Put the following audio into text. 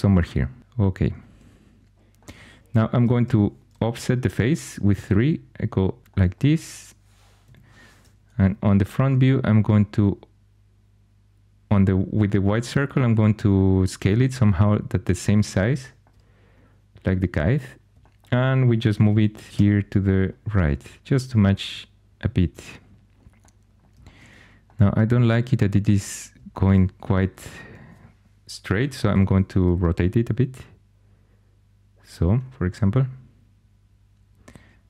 somewhere here. Okay. Now I'm going to offset the face with 3. I go like this. And on the front view, I'm going to, with the white circle, I'm going to scale it somehow at the same size, like the kite. And we just move it here to the right, just to match a bit. Now I don't like it that it is going quite straight, so I'm going to rotate it a bit. So, for example.